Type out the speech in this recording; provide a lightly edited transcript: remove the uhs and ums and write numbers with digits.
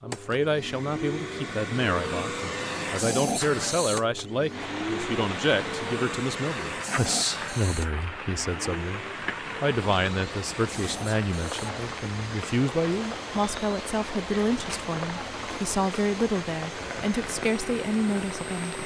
I'm afraid I shall not be able to keep that mare I bought. As I don't care to sell her, I should like, if you don't object, to give her to Miss Milbury. Miss Milbury, he said suddenly. I divine that this virtuous man you mentioned had been refused by you? Moscow itself had little interest for him. He saw very little there, and took scarcely any notice of anything.